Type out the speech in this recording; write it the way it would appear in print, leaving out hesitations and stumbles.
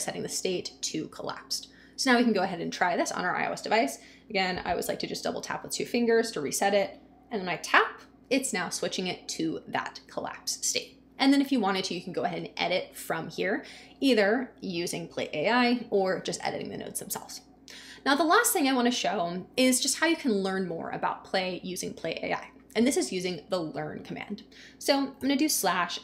setting the state to collapsed. So now we can go ahead and try this on our iOS device. Again, I always like to just double tap with 2 fingers to reset it. And then I tap, it's now switching it to that collapse state. And then if you wanted to, you can go ahead and edit from here, either using Play AI or just editing the nodes themselves. Now, the last thing I want to show is just how you can learn more about Play using Play AI. And this is using the learn command. So I'm going to do